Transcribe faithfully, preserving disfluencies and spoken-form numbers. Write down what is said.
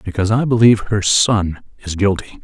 because I believe her son is guilty.